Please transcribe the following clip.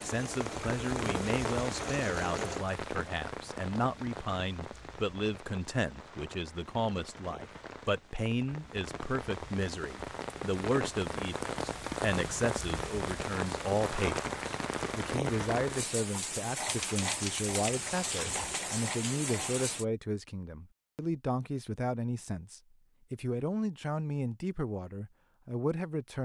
Sense of pleasure we may well spare out of life perhaps, and not repine, but live content, which is the calmest life. But pain is perfect misery, the worst of evils, and excessive overturns all patience. The king desired the servants to ask the strange creature why it sat there, and if it knew the shortest way to his kingdom. Silly donkeys without any sense. If you had only drowned me in deeper water, I would have returned